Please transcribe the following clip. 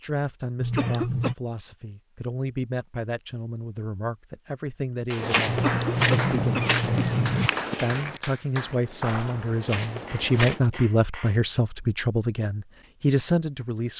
draft on Mr. Mountain's philosophy could only be met by that gentleman with the remark that everything that is at all must begin with something. Then, tucking his wife's arm under his own, that she might not be left by herself to be troubled again, he descended to release